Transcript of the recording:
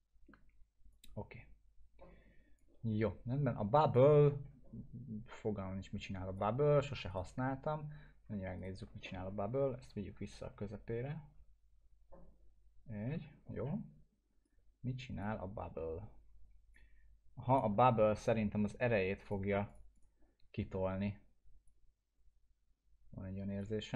Oké. Jó, rendben. A Bubble, fogalmam nincs, mit csinál a Bubble, sose használtam. Megnézzük, mit csinál a Bubble, ezt vigyük vissza a közepére. Jó. Mit csinál a Bubble? A Bubble szerintem az erejét fogja kitolni. Van egy olyan érzésem.